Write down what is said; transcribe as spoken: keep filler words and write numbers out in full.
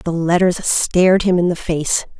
The letters stared him in the face.